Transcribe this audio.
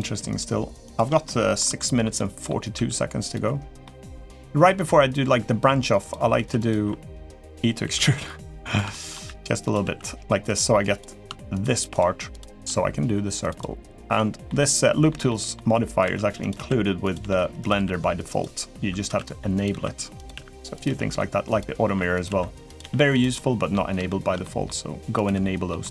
interesting still. I've got 6 minutes and 42 seconds to go. Right before I do like the branch off, I like to do E to extrude. Just a little bit like this, so I get this part, so I can do the circle. And this Loop Tools modifier is actually included with the Blender by default. You just have to enable it. So a few things like that, like the auto mirror as well. Very useful, but not enabled by default, so go and enable those